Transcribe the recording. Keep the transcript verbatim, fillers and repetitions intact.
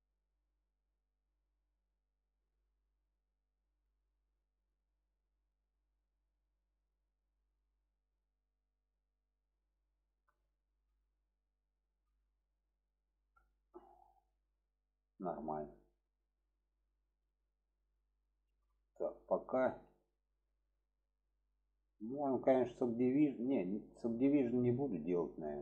Нормально. Так, пока можно, конечно, subdivision. Не, subdivision не буду делать, наверное.